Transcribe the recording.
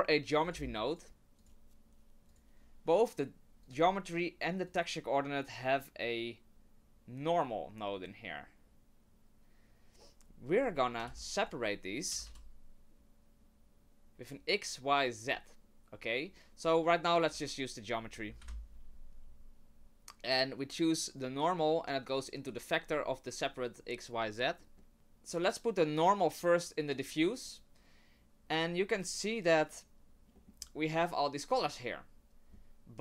a geometry node. Both the geometry and the texture coordinate have a normal node in here. We're gonna separate these with an X, Y, Z. Okay, so right now let's just use the geometry. And we choose the normal and it goes into the vector of the separate X, Y, Z. So let's put the normal first in the diffuse. And you can see that we have all these colors here.